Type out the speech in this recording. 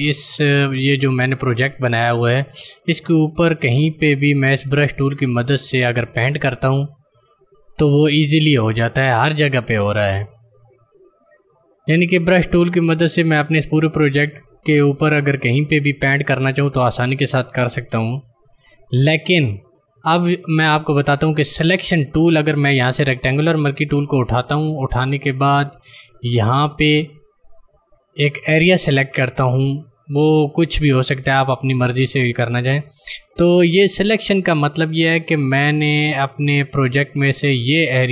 ये जो मैंने प्रोजेक्ट बनाया हुआ है इसके ऊपर कहीं पे भी मैं इस ब्रश टूल की मदद से अगर पेंट करता हूँ तो वो इजीली हो जाता है, हर जगह पे हो रहा है। यानी कि ब्रश टूल की मदद से मैं अपने इस पूरे प्रोजेक्ट के ऊपर अगर कहीं पे भी पेंट करना चाहूँ तो आसानी के साथ कर सकता हूँ। लेकिन अब मैं आपको बताता हूँ कि सिलेक्शन टूल अगर मैं यहाँ से रेक्टेंगुलर मर्की टूल को उठाता हूँ, उठाने के बाद यहाँ पे एक एरिया सेलेक्ट करता हूँ, वो कुछ भी हो सकता है, आप अपनी मर्ज़ी से करना चाहें। तो ये सिलेक्शन का मतलब ये है कि मैंने अपने प्रोजेक्ट में से ये एरिया